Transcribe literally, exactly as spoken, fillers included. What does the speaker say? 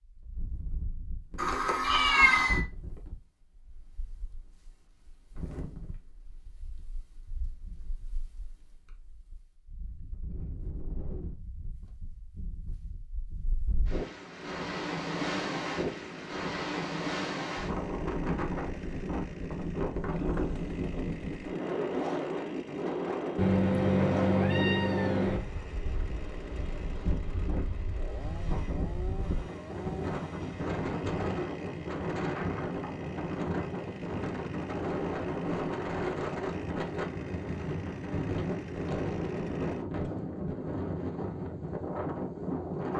(no speech)